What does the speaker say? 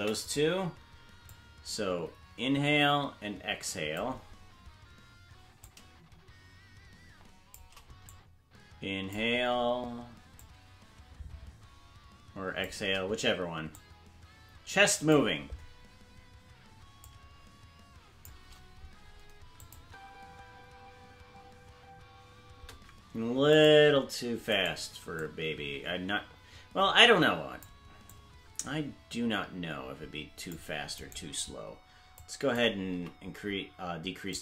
those two. So inhale and exhale. Inhale or exhale, whichever one. Chest moving. A little too fast for a baby. Well, I don't know. I do not know if it'd be too fast or too slow. Let's go ahead and decrease